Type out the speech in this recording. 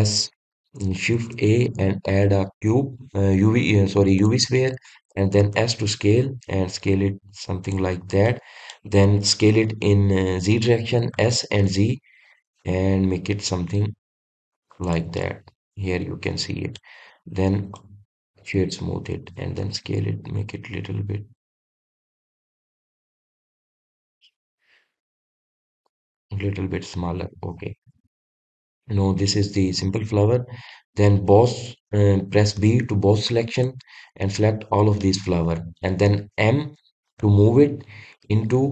Yes, shift A and add a cube, UV sphere, and then S to scale and scale it something like that. Then scale it in Z direction, S and Z, and make it something like that. Here you can see it. Then shade smooth it and then scale it, make it little bit. Little bit smaller. Okay. No, this is the simple flower. Then press B to boss selection and select all of these flower. And then M to move it into